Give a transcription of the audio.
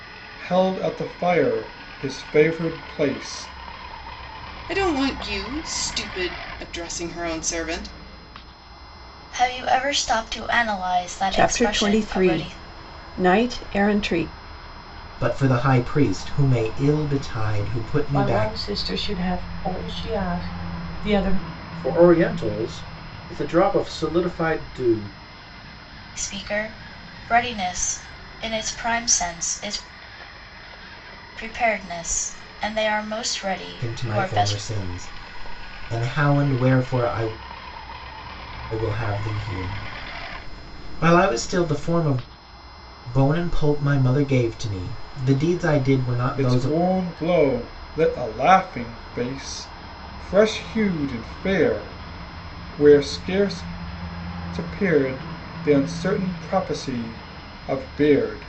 held at the fire, his favored place. I don't want you, stupid, addressing her own servant. Have you ever stopped to analyze that expression? Chapter 23. Knight-errantry. But for the high priest, who may ill betide, who put me back. One sister should have all she asked, the other. For Orientals, with a drop of solidified dew. Speaker, readiness, in its prime sense, is preparedness, and they are most ready into my former sins. And how and wherefore I will have thee here. While I was still the form of bone and pulp my mother gave to me, the deeds I did were not those of... Its warm glow lit a laughing face, fresh-hued and fair, where scarce appeared the uncertain prophecy of beard.